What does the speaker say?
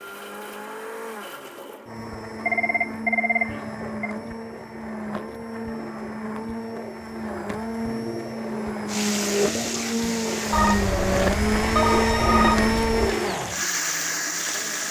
(no speech)